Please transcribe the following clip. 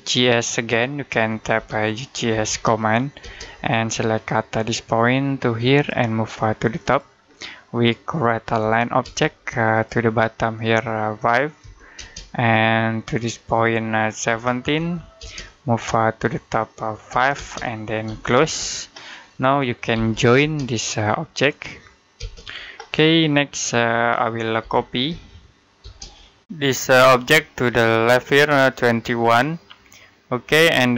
GS again, you can tap GS command and select at this point to here and move to the top. We create a line object to the bottom here 5 and to this point 17, move to the top 5 and then close. Now you can join this object. Okay, next I will copy this object to the left here 21. Okay, and